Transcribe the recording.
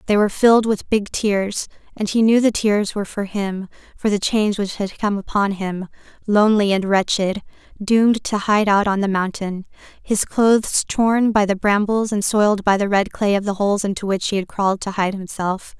They were filled with big tears, and he knew the tears were for him, for the change which had come upon him, lonely and wretched, doomed to hide out on the mountain, his clothes torn by the brambles and soiled by the red clay of the holes into which he had crawled to hide himself.